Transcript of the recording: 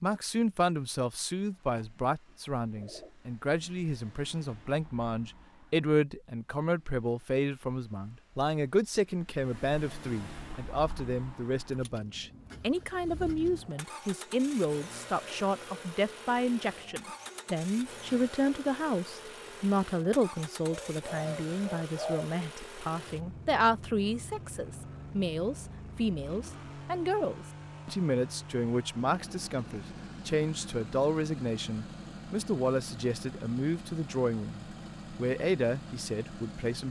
Max soon found himself soothed by his bright surroundings, and gradually his impressions of Blancmange, Edward, and Comrade Preble faded from his mind. Lying a good second came a band of 3, and after them the rest in a bunch. Any kind of amusement, his inroads stopped short of death by injection. Then she returned to the house, not a little consoled for the time being by this romantic parting. There are 3 sexes, males, females, and girls. 20 minutes during which Mark's discomfort changed to a dull resignation, Mr. Waller suggested a move to the drawing room, where Ada, he said, would place him